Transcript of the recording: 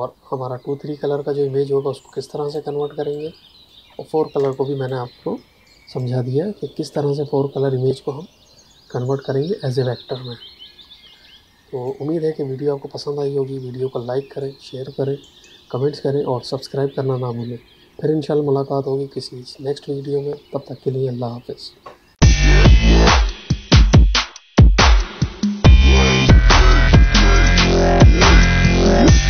और हमारा 2-3 कलर का जो इमेज होगा उसको किस तरह से कन्वर्ट करेंगे, और 4 कलर को भी मैंने आपको समझा दिया कि किस तरह से 4 कलर इमेज को हम कन्वर्ट करेंगे एज ए वेक्टर में। तो उम्मीद है कि वीडियो आपको पसंद आई होगी। वीडियो को लाइक करें, शेयर करें, कमेंट्स करें और सब्सक्राइब करना ना भूलें। फिर इंशाल्लाह मुलाकात होगी किसी नेक्स्ट वीडियो में। तब तक के लिए अल्लाह हाफ़िज़।